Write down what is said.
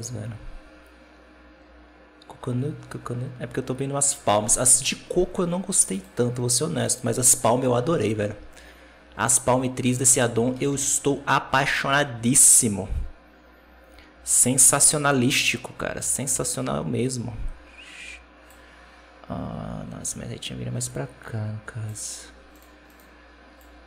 velho. Coconut. É porque eu tô vendo as palmas. As de coco eu não gostei tanto, vou ser honesto. Mas as palmas eu adorei, velho. As palmitriz desse addon eu estou apaixonadíssimo. Sensacionalístico, cara. Sensacional mesmo. Ah, nossa, mas aí tinha que vir mais pra cá, no caso.